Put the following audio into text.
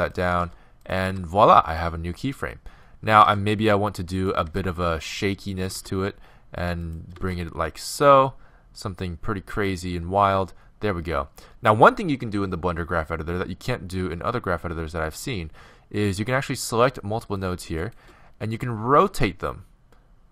that down, and voila, I have a new keyframe. Now maybe I want to do a bit of a shakiness to it and bring it like so, something pretty crazy and wild. There we go. Now one thing you can do in the Blender graph editor that you can't do in other graph editors that I've seen is you can actually select multiple nodes here and you can rotate them